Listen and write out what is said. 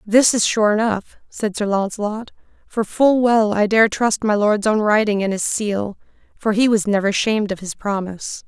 "This is sure enough," said Sir Launcelot, "for full well I dare trust my lord's own writing and his seal, for he was never shamed of his promise."